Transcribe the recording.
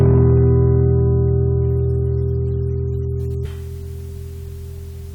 (no speech)